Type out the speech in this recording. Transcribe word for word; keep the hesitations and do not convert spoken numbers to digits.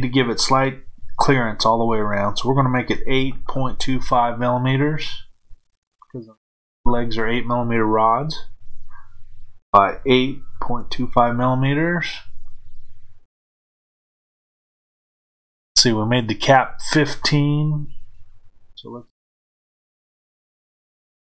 to give it slight clearance all the way around. So we're going to make it eight point two five millimeters because the legs are eight millimeter rods by eight point two five millimeters. Let's see, we made the cap fifteen. So let's